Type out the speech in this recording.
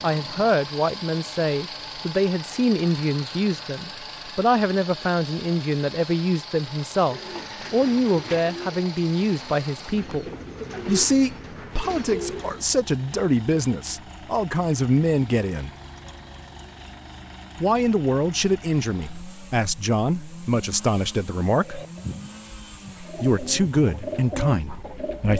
I have heard white men say that they had seen Indians use them, but I have never found an Indian that ever used them himself, or knew of their having been used by his people. You see, politics are such a dirty business. All kinds of men get in. Why in the world should it injure me? Asked John, much astonished at the remark. You are too good and kind, and I